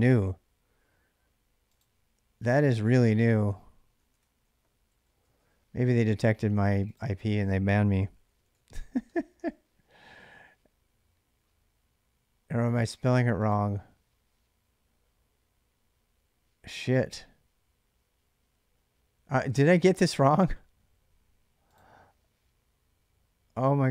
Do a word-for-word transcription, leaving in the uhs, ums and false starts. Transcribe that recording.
New. That is really new. Maybe they detected my I P and they banned me. Or am I spelling it wrong? Shit. Uh, did I get this wrong? Oh my